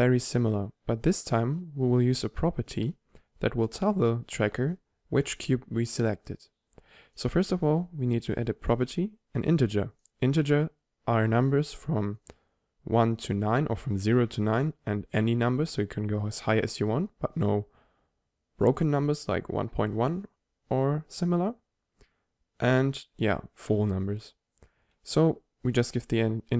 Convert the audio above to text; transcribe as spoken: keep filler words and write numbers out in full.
very similar, but this time we will use a property that will tell the tracker which cube we selected. So first of all, we need to add a property, an integer. Integer are numbers from one to nine or from zero to nine, and any number, so you can go as high as you want, but no broken numbers like one point one or similar. And yeah, full numbers. So we just give the